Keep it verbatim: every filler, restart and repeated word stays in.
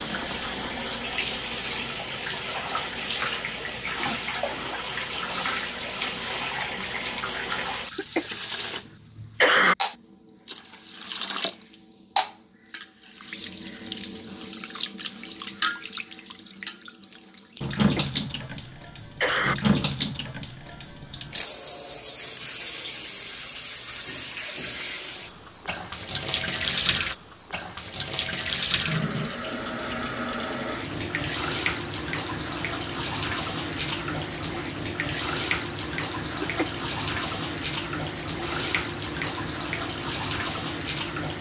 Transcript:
(no speech)